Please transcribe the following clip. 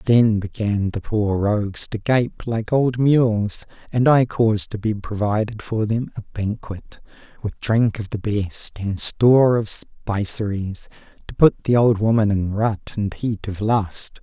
Then began the poor rogues to gape like old mules, and I caused to be provided for them a banquet, with drink of the best, and store of spiceries, to put the old woman in rut and heat of lust.